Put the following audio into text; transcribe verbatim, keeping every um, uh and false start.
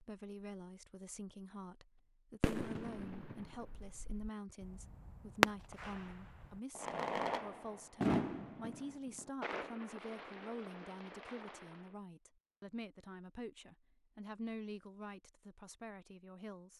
Beverly realized with a sinking heart that they were alone and helpless in the mountains, with night upon them. A misstep or a false turn might easily start the clumsy vehicle rolling down the declivity on the right. I'll admit that I am a poacher, and have no legal right to the prosperity of your hills.